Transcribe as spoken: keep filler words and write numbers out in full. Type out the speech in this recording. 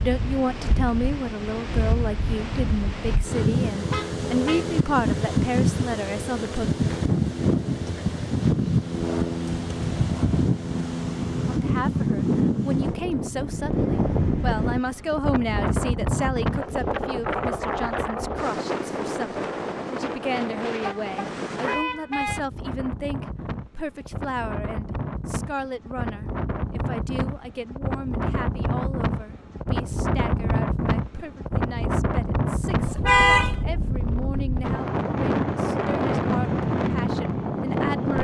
Don't you want to tell me what a little girl like you did in the big city and, and read me part of that Paris letter I saw the poster? What to have for her when you came so suddenly? Well, I must go home now to see that Sally cooks up a few of Mister Johnson's crotchets for supper. And she began to hurry away. I won't let myself even think perfect flower and scarlet runner. If I do, I get warm and happy all over. Be a stagger out of my perfectly nice bed at six o'clock every morning now, with the sternest heart of compassion and admiration.